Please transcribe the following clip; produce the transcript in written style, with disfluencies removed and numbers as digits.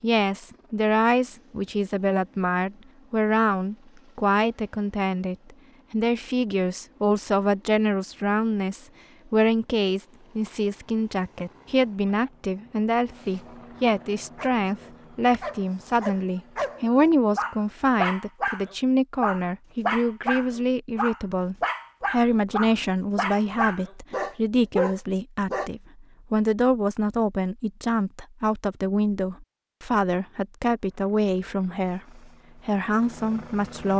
Yes, their eyes, which Isabel admired, were round, quiet and contented, and their figures, also of a generous roundness, were encased in sealskin jacket. He had been active and healthy, yet his strength left him suddenly, and when he was confined to the chimney corner, he grew grievously irritable. Her imagination was by habit ridiculously active. When the door was not open, it jumped out of the window. Father had kept it away from her. Her handsome, much loved